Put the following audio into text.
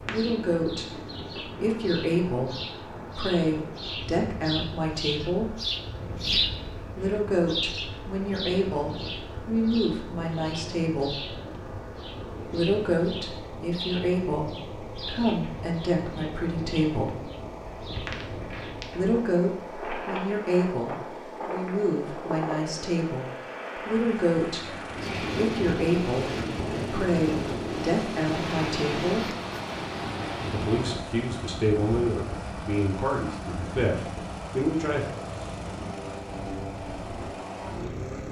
Little goat, if you're able, pray, deck out my table. Little goat, when you're able, remove my nice table. Little goat, if you're able, come and deck my pretty table. Little goat, when you're able, remove my nice table. Little goat, if you're able, pray, deck out my table. The police accused the stableman of being party to the theft. Can we try